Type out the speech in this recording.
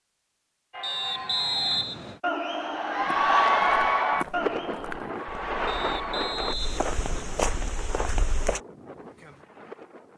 (no speech)